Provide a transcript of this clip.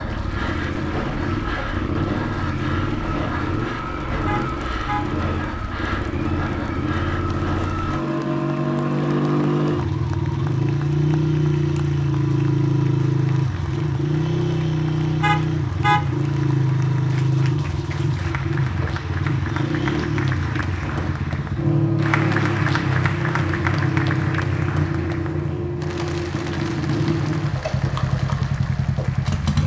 (no speech)